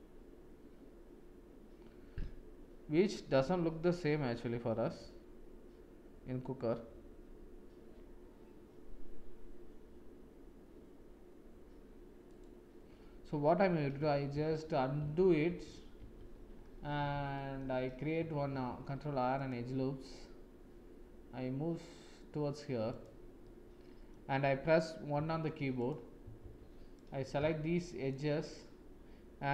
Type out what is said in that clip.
which doesn't look the same actually for us in cooker. So what I'm going to do, I just undo it and I create one Control R and edge loops. I move towards here and I press 1 on the keyboard. I select these edges